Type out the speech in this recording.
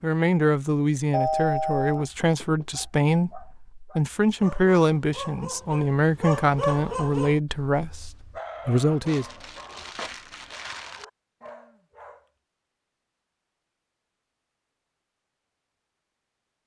The remainder of the Louisiana Territory was transferred to Spain, and French imperial ambitions on the American continent were laid to rest. The result is